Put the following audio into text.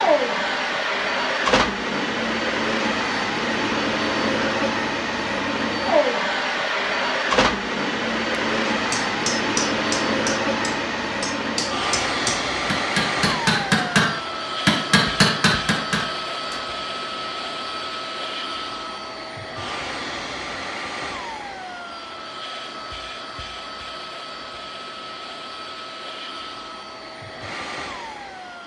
(no speech)